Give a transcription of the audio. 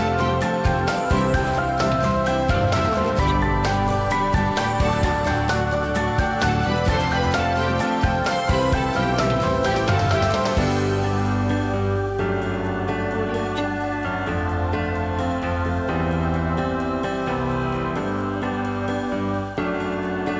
(no speech)